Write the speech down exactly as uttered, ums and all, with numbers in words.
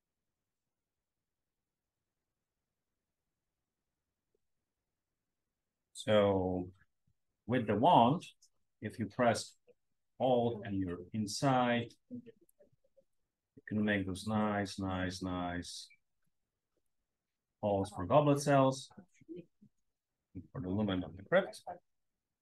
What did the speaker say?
So with the wand, if you press Alt and you're inside, you can make those nice, nice, nice holes for goblet cells for the lumen of the crypt.